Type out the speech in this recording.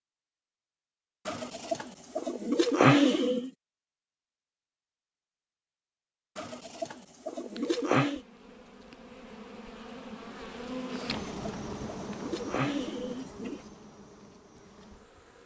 (no speech)